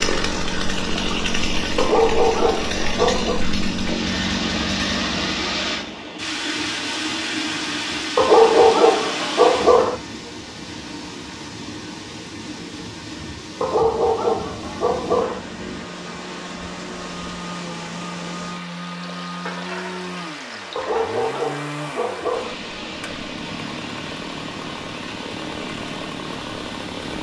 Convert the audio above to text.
(no speech)